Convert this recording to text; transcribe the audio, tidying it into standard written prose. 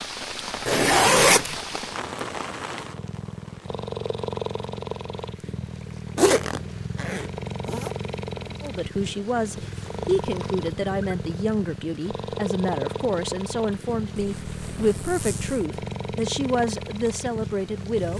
But who she was, he concluded that I meant the younger beauty, as a matter of course, and so informed me, with perfect truth, that she was the celebrated widow